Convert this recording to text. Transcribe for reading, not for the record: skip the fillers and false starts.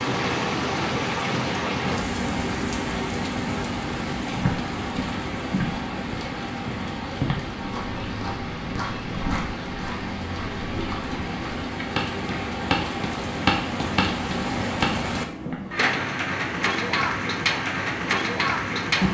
(no speech)